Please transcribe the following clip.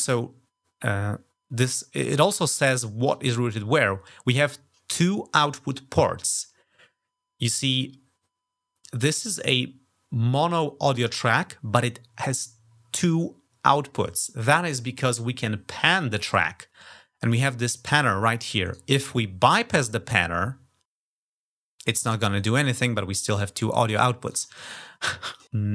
So it also says what is routed where. We have 2 output ports. You see, this is a mono audio track, but it has 2 outputs. That is because we can pan the track, and we have this panner right here. If we bypass the panner, it's not going to do anything, but we still have 2 audio outputs.